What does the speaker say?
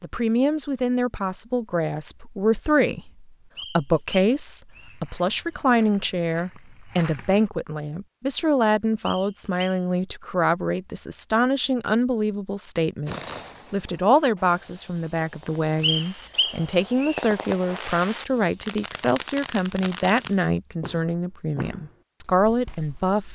The premiums within their possible grasp were 3: a bookcase, a plush reclining chair, and a banquet lamp. Mr. Aladdin followed smilingly to corroborate this astonishing, unbelievable statement, lifted all their boxes from the back of the wagon, and taking the circular, promised to write to the Excelsior Company that night concerning the premium. Scarlet and Buff